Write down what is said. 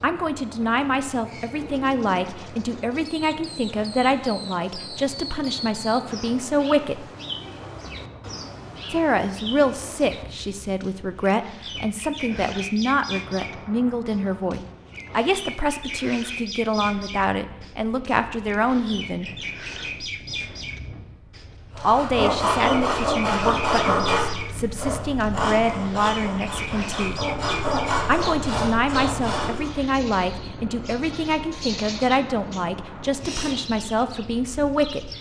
I'm going to deny myself everything I like and do everything I can think of that I don't like just to punish myself for being so wicked. Sarah is real sick, she said with regret, and something that was not regret mingled in her voice. I guess the Presbyterians could get along without it and look after their own heathen. All day she sat in the kitchen and worked buttons, subsisting on bread and water and Mexican tea. I'm going to deny myself everything I like and do everything I can think of that I don't like just to punish myself for being so wicked.